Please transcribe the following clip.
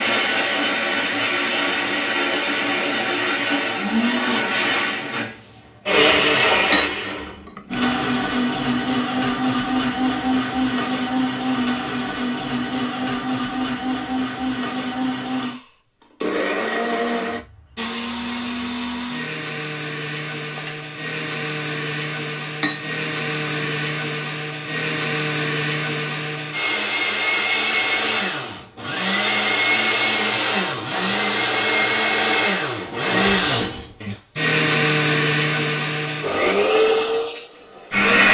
(no speech)